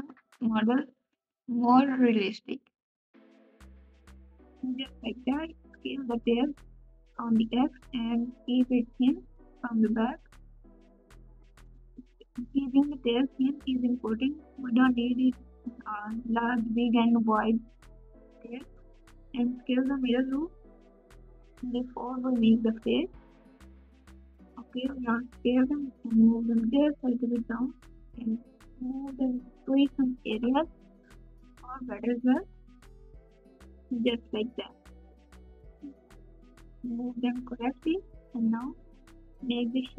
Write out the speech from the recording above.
model more realistic. Just like that, scale the tail on the X and keep it in from the back. Keeping the tail thin is important. We don't need it large, big and wide tail. And scale the middle loop before we make the face. Okay, now scale them and move them just a little bit down and move them to some areas or better well, just like that. Move them correctly and now make the shape.